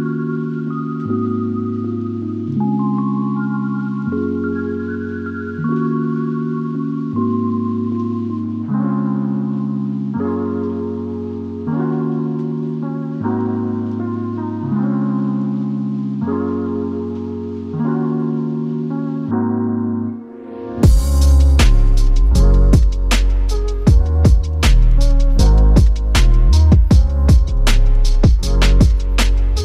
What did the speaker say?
(no speech)